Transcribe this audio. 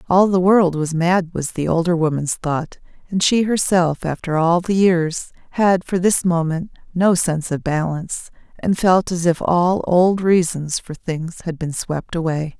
All the world was mad, was the older woman's thought, and she herself, after all the years, had for this moment no sense of balance, and felt as if all old reasons for things had been swept away.